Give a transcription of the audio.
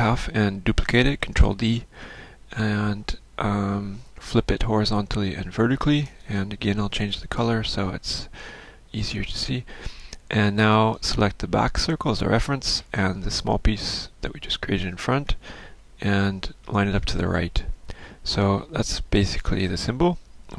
half and duplicate it, Control D, and flip it horizontally and vertically, and again I'll change the color so it's easier to see. And now select the back circle as a reference and the small piece that we just created in front and line it up to the right. So that's basically the symbol.